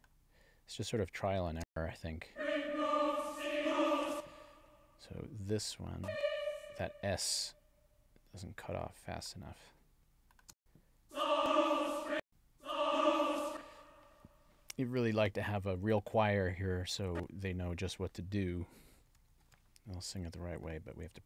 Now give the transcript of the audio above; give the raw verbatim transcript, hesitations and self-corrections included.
it's just sort of trial and error, I think. So this one, that S doesn't cut off fast enough. You'd really like to have a real choir here so they know just what to do. They'll sing it the right way, but we have to